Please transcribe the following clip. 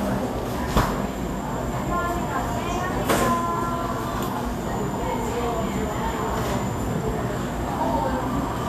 (no speech)